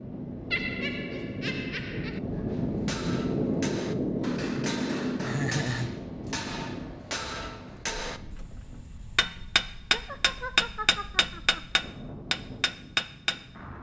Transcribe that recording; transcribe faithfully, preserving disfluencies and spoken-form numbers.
(no speech)